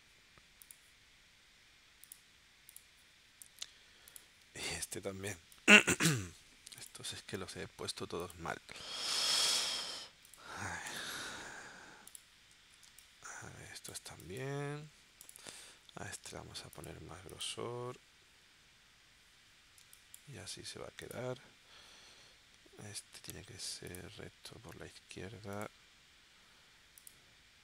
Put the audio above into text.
Y este también. Estos es que los he puesto todos mal. A ver, estos también. A este vamos a poner más grosor. Y así se va a quedar. Este tiene que ser recto por la izquierda.